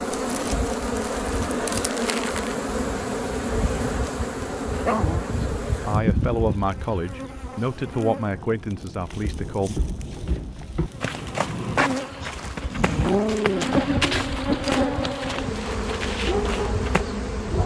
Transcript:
I, a fellow of my college, noted for what my acquaintances are pleased to call